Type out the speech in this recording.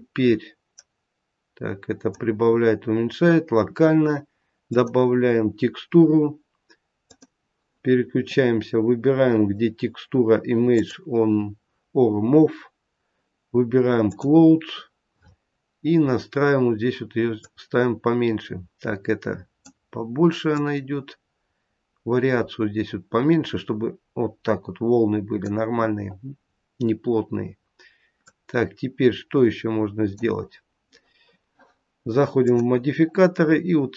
теперь так, это прибавляет, уменьшает локально. Добавляем текстуру. Переключаемся, выбираем, где текстура Image on or Move. Выбираем Clouds. И настраиваем, вот здесь вот ее ставим поменьше. Так, это побольше она идет. Вариацию здесь вот поменьше, чтобы вот так вот волны были нормальные, не плотные. Так, теперь что еще можно сделать? Заходим в модификаторы и вот